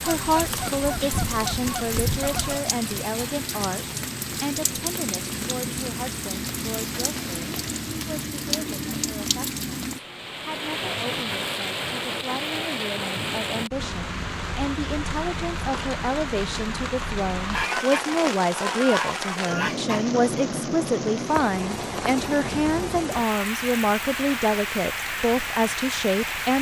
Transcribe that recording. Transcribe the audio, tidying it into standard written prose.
Her heart full of this passion for literature and the elegant arts, and of tenderness towards her husband, Lord Guildford, who was deserving of her affections, had never opened itself to the flattering allurements of ambition, and the intelligence of her elevation to the throne was nowise agreeable to her. Her chin was exquisitely fine, and her hands and arms remarkably delicate, both as to shape and